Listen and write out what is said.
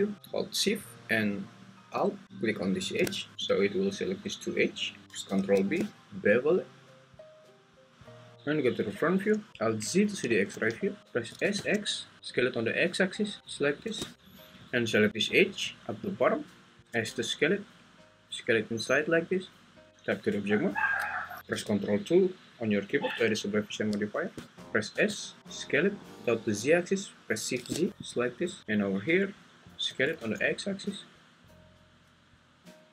hold Shift and Alt, click on this edge, so it will select this 2 edge. Press Ctrl B, bevel it, and go to the front view. Alt Z to see the X-ray view. Press SX, scale it on the X-axis, select this, and select this edge up the bottom. S to scale it inside like this. Tap to the object mode. Press Ctrl 2 on your keyboard to add a supervision modifier. Press S, scale it without the Z axis. Press Shift Z, select this, and over here, scale it on the X axis.